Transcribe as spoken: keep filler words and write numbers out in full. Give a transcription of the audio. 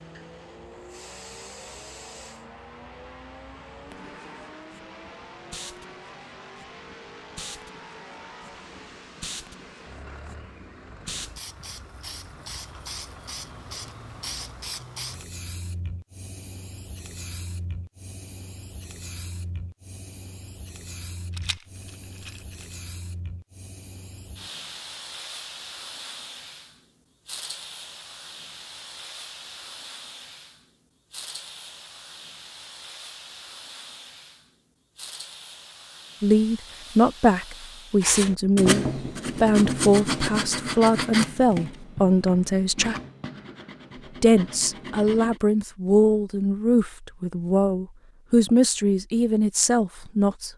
Lead, not back, we seem to move, bound forth past flood and fell on Dante's track. Dense, a labyrinth walled and roofed with woe, whose mysteries even itself not